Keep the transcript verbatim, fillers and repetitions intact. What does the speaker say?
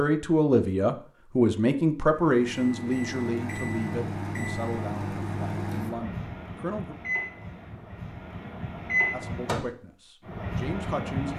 to Olivia, who was making preparations leisurely to leave it and settle down in a flat in London. Colonel... Possible quickness. James Hutchins